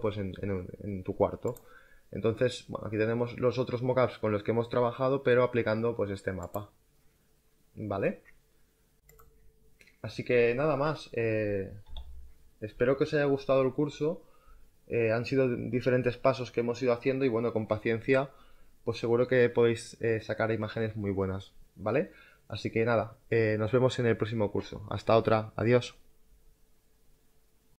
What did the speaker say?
pues en tu cuarto. Entonces, bueno, aquí tenemos los otros mockups con los que hemos trabajado, pero aplicando pues este mapa, ¿vale? Así que nada más, espero que os haya gustado el curso. Han sido diferentes pasos que hemos ido haciendo y bueno, con paciencia pues seguro que podéis sacar imágenes muy buenas, ¿vale? Así que nada, nos vemos en el próximo curso. Hasta otra, adiós.